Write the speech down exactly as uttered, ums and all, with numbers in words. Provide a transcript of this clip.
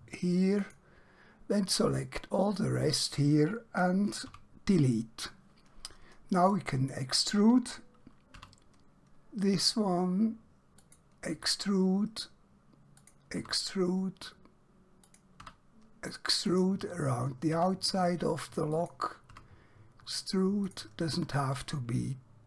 here, then select all the rest here and delete. Now we can extrude this one, extrude, extrude, extrude around the outside of the lock. Extrude doesn't have to be